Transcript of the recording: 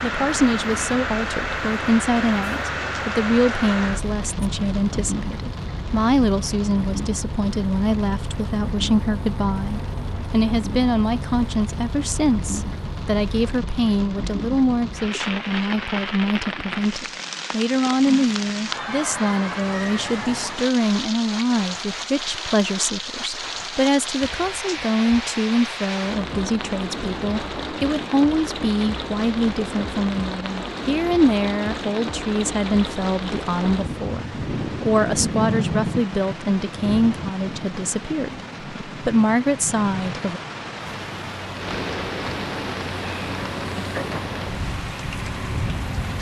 The parsonage was so altered, both inside and out, that the real pain was less than she had anticipated. My little Susan was disappointed when I left without wishing her goodbye, and it has been on my conscience ever since that I gave her pain what a little more exertion on my part might have prevented. Later on in the year, this line of railway should be stirring and alive with rich pleasure seekers. But as to the constant going to and fro of busy tradespeople, it would always be widely different from the modern. Here and there, old trees had been felled the autumn before, or a squatter's roughly built and decaying cottage had disappeared. But Margaret sighed of